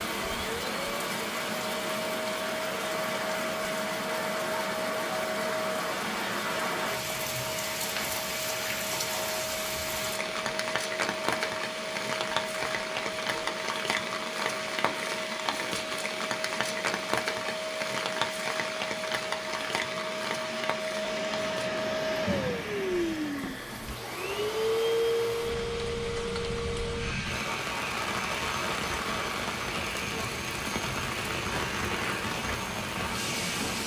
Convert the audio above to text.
(no speech)